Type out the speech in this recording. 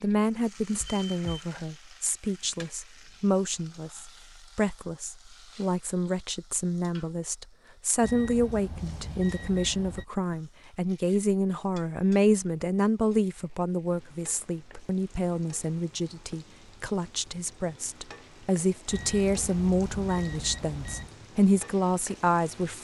The man had been standing over her, speechless, motionless, breathless, like some wretched somnambulist, suddenly awakened in the commission of a crime, and gazing in horror, amazement, and unbelief upon the work of his sleep. Horny paleness and rigidity clutched his breast, as if to tear some mortal anguish thence, and his glassy eyes were